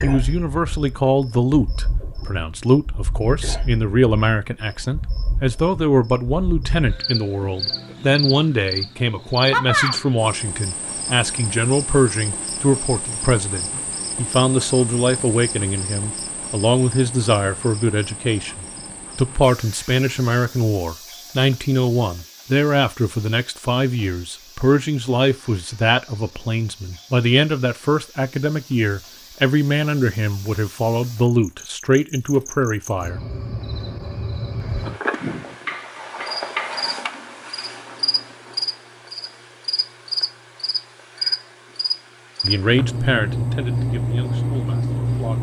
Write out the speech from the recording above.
He was universally called the Lute, pronounced Lute, of course, in the real American accent, as though there were but one lieutenant in the world. Then one day came a quiet message from Washington, asking General Pershing to report to the president. He found the soldier life awakening in him, along with his desire for a good education. Took part in Spanish-American War, 1901. Thereafter, for the next 5 years, Pershing's life was that of a plainsman. By the end of that first academic year, every man under him would have followed the Lute straight into a prairie fire. The enraged parent intended to give the young schoolmaster a flogging.